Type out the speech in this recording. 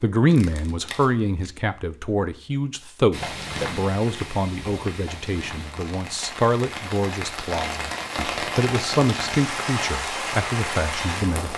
The green man was hurrying his captive toward a huge thoat that browsed upon the ochre vegetation of the once scarlet, gorgeous plot. But it was some extinct creature, after the fashion of the metaphor.